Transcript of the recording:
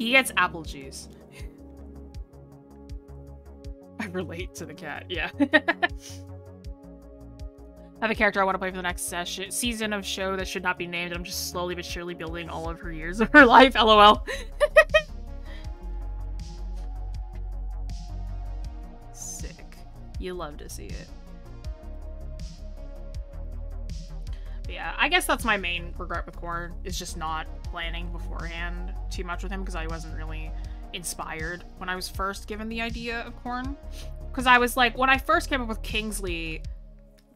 He gets apple juice. I relate to the cat, yeah. I have a character I want to play for the next season of show that should not be named. I'm just slowly but surely building all of her years of her life. LOL. Sick. You love to see it. But yeah, I guess that's my main regret with Korn, is just not planning beforehand too much with him, because I wasn't really inspired when I was first given the idea of Korn. Because I was like, when I first came up with Kingsley,